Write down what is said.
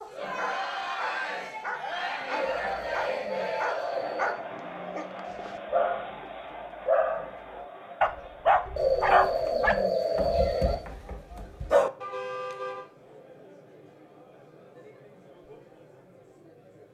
(no speech)